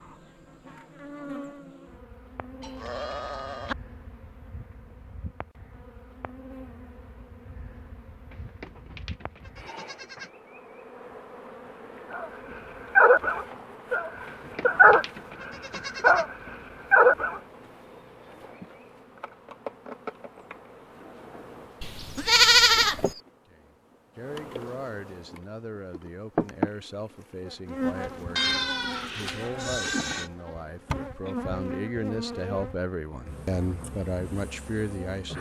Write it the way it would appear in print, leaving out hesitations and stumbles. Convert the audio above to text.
Jerry Gerard is another of the open-air, self-effacing, quiet workers. His whole life has been the life of profound eagerness to help everyone. But I much fear the ice